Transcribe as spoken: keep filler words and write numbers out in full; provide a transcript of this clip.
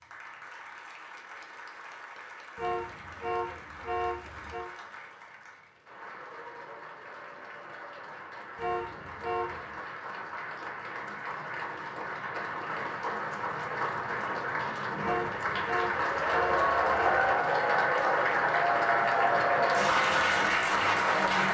(no speech)